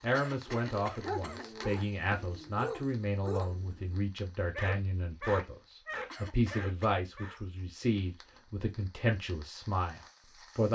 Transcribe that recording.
Aramis went off at once, begging Athos not to remain alone within reach of D'Artagnan and Porthos, a piece of advice which was received with a contemptuous smile.